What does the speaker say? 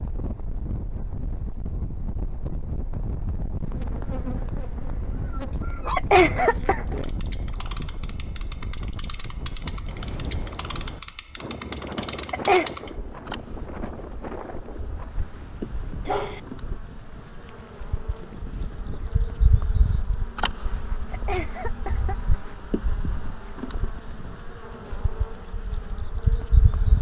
(no speech)